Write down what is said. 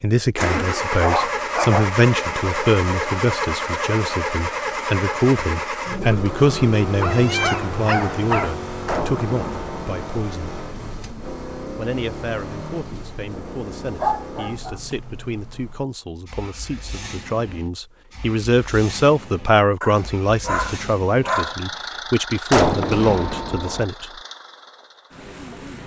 In this account, I suppose, some have ventured to affirm that Augustus was jealous of him, and recalled him, and because he made no haste to comply with the order, took him off by poison. When any affair of importance came before the Senate, he used to sit between the two consuls upon the seats of the tribunes. He reserved for himself the power of granting license to travel out of Italy, which before had belonged to the Senate.